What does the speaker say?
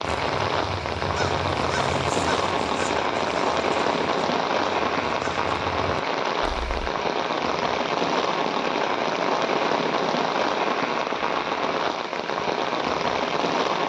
(no speech)